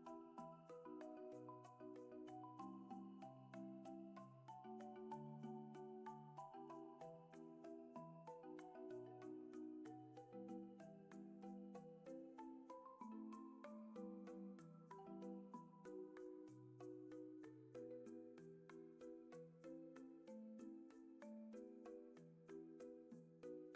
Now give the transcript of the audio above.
(no speech)